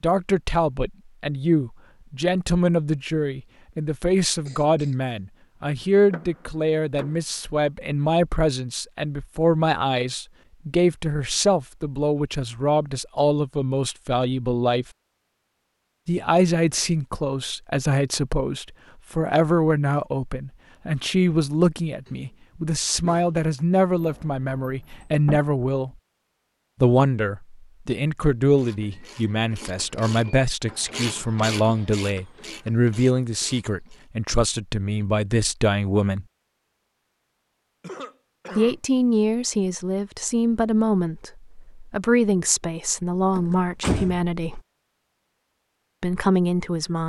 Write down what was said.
Dr. Talbot, and you, gentlemen of the jury, in the face of God and man, I here declare that Mrs. Webb, in my presence and before my eyes, gave to herself the blow which has robbed us all of a most valuable life. The eyes I had seen closed, as I had supposed, forever were now open, and she was looking at me with a smile that has never left my memory and never will. The wonder, the incredulity you manifest are my best excuse for my long delay in revealing the secret entrusted to me by this dying woman. The 18 years he has lived seem but a moment, a breathing space in the long march of humanity. Been coming into his mind.